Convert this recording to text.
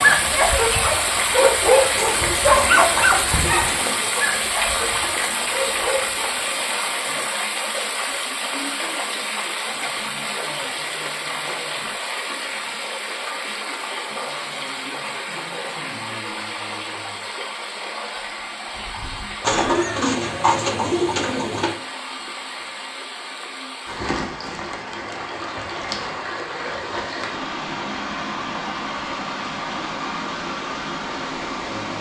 (no speech)